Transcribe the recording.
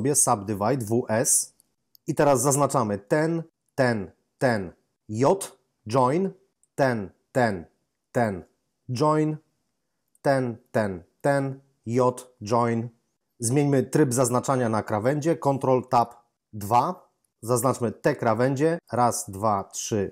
subdivide WS i teraz zaznaczamy ten, J, join, ten, join, ten, J, join. Zmieńmy tryb zaznaczania na krawędzie, Ctrl Tab 2, zaznaczmy te krawędzie, 1, 2, 3,